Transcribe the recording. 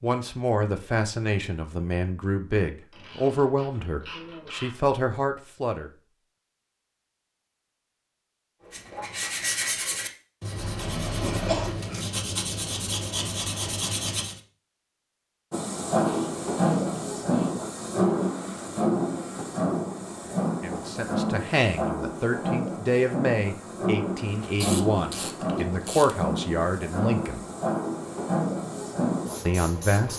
Once more the fascination of the man grew big, overwhelmed her. She felt her heart flutter. And was sentenced to hang on the 13th day of May, 1881, in the courthouse yard in Lincoln. On vast